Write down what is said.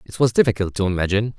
It was difficult to imagine